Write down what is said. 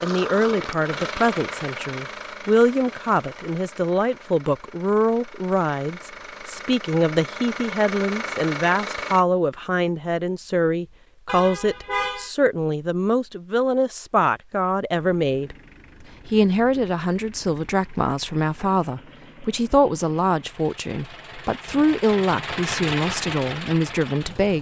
In the early part of the present century, William Cobbett, in his delightful book Rural Rides, speaking of the heathy headlands and vast hollow of Hindhead in Surrey, calls it "certainly the most villainous spot God ever made." He inherited 100 silver drachmas from our father, which he thought was a large fortune, but through ill luck he soon lost it all, and was driven to beg.